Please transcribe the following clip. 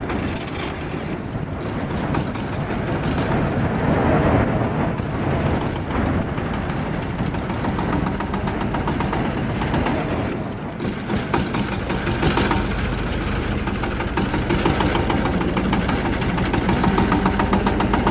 (no speech)